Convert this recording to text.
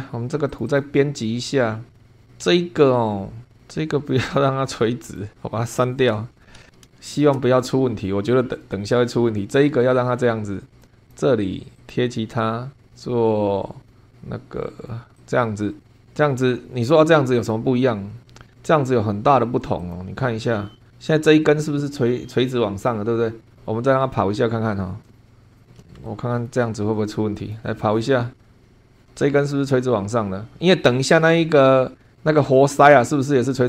我们这个图再编辑一下，这一个哦，这个不要让它垂直，我把它删掉，希望不要出问题。我觉得等一下会出问题。这一个要让它这样子，这里贴其他做那个这样子，你说这样子有什么不一样？这样子有很大的不同哦。你看一下，现在这一根是不是垂直往上了，对不对？我们再让它跑一下看看哦。我看看这样子会不会出问题？来跑一下，这一根是不是垂直往上的？因为等一下那个活塞啊，是不是也是垂直